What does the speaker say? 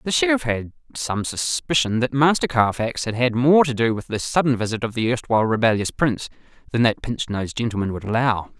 The sheriff had some suspicion that Master Carfax had had more to do with the sudden visit of the erstwhile rebellious prince than that pinch-nosed gentleman would allow.